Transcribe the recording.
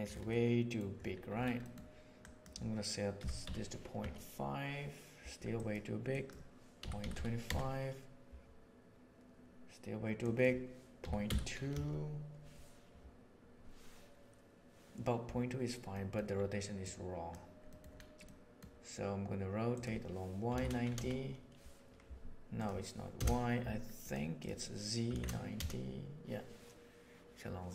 It's way too big, right? I'm gonna set this to 0.5, still way too big. 0.25, still way too big. 0.2, about 0.2 is fine, but the rotation is wrong. So I'm gonna rotate along Y90. No, it's not Y, I think it's Z90. Yeah, it's along